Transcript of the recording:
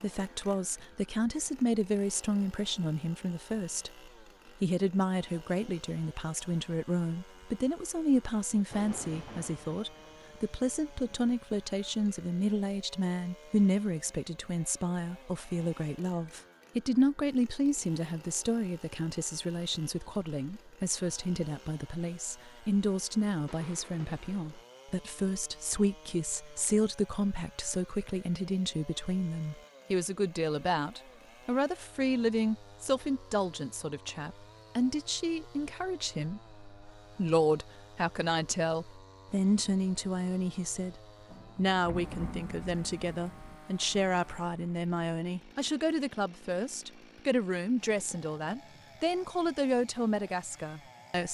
The fact was, the Countess had made a very strong impression on him from the first. He had admired her greatly during the past winter at Rome, but then it was only a passing fancy, as he thought, the pleasant platonic flirtations of a middle-aged man who never expected to inspire or feel a great love. It did not greatly please him to have the story of the Countess's relations with Quadling, as first hinted at by the police, endorsed now by his friend Papillon. That first sweet kiss sealed the compact so quickly entered into between them. He was a good deal about, a rather free-living, self-indulgent sort of chap. And did she encourage him? Lord, how can I tell? Then turning to Ione, he said, "Now we can think of them together and share our pride in them, Ione. I shall go to the club first, get a room, dress and all that, then call at the Hotel Madagascar.